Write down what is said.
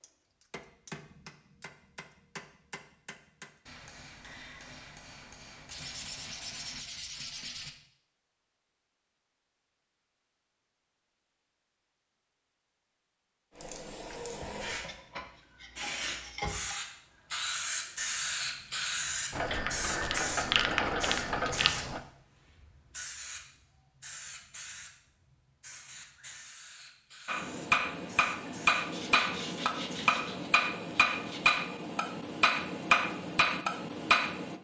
(no speech)